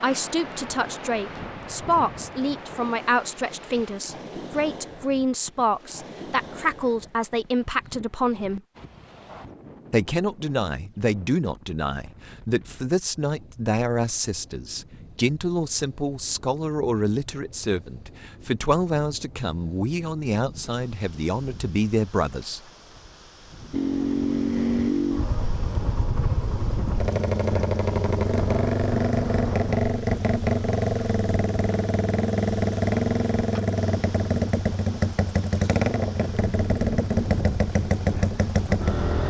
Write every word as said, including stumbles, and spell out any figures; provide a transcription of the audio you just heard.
I stooped to touch Drake. Sparks leaped from my outstretched fingers. Great green sparks that crackled as they impacted upon him. They cannot deny, they do not deny, that for this night they are our sisters. Gentle or simple, scholar or illiterate servant, for twelve hours to come we on the outside have the honour to be their brothers.